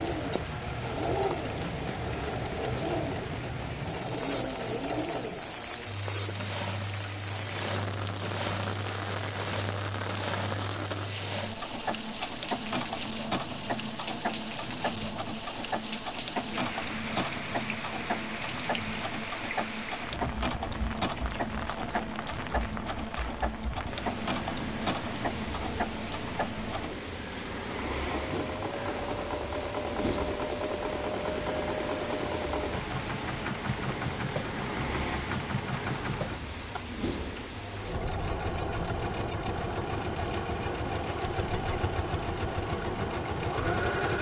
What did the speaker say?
(no speech)